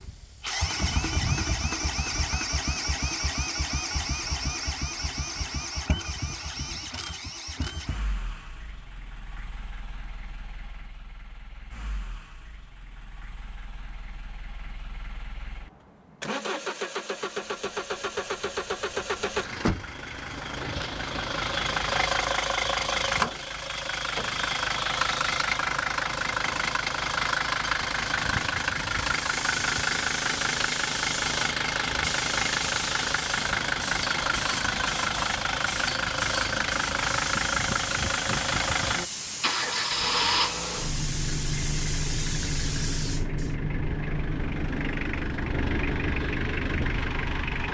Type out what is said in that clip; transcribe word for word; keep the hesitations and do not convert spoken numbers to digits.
(no speech)